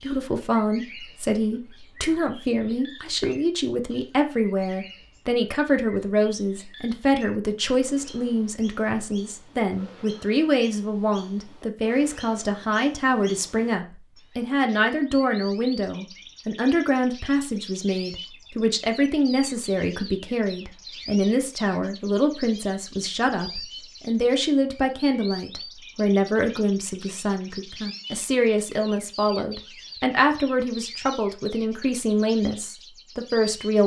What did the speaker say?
"Beautiful Fawn," said he, "do not fear me. I shall lead you with me everywhere." Then he covered her with roses, and fed her with the choicest leaves and grasses. Then, with 3 waves of a wand, the fairies caused a high tower to spring up. It had neither door nor window. An underground passage was made, through which everything necessary could be carried, and in this tower the little princess was shut up, and there she lived by candlelight, where never a glimpse of the sun could come. A serious illness followed, and afterward he was troubled with an increasing lameness, the first real